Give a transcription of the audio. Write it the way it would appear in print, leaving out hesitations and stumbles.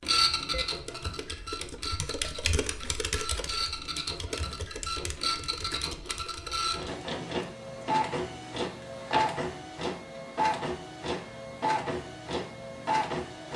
(no speech)